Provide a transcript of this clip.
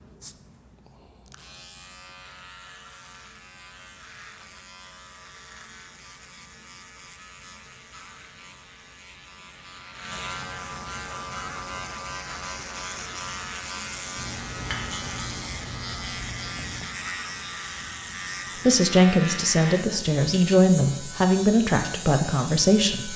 Mrs. Jenkins descended the stairs and joined them, having been attracted by the conversation.